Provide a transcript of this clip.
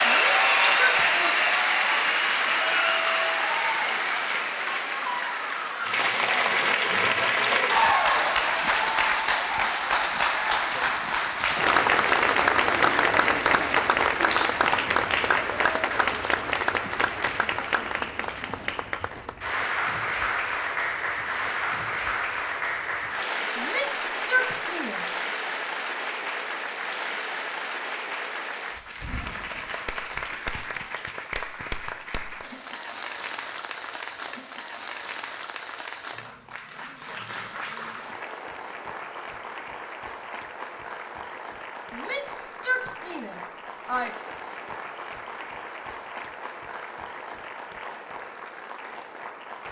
(no speech)